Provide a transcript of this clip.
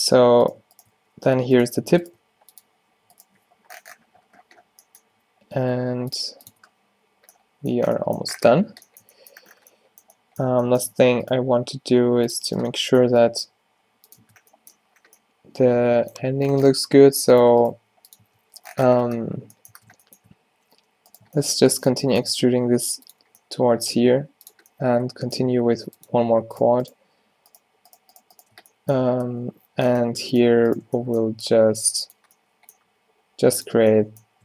So then here's the tip, and we are almost done. Last thing I want to do is to make sure that the ending looks good, so let's just continue extruding this towards here and continue with one more quad. And here we will just create